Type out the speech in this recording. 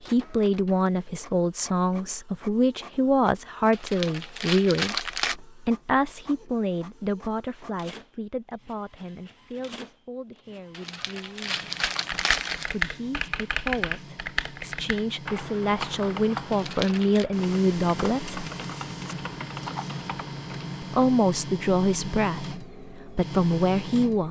He played one of his old songs, of which he was heartily weary, and as he played the butterflies flitted about him and filled his old hair with blue wings. Could he, a poet, exchange this celestial windfall for a meal and a new doublet? Almost to draw his breath, but from where he was